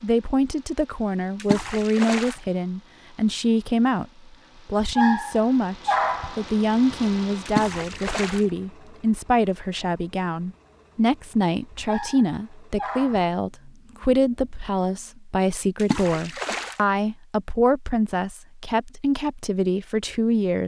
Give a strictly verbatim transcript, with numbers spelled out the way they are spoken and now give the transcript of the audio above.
They pointed to the corner where Florina was hidden, and she came out, blushing so much that the young king was dazzled with her beauty, in spite of her shabby gown. Next night, Troutina, thickly veiled, quitted the palace by a secret door. I, a poor princess, kept in captivity for two years,